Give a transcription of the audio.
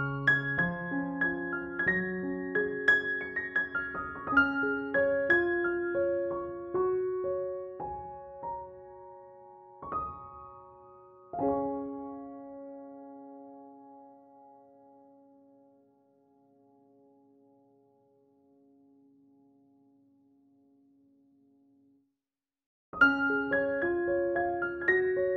(no speech)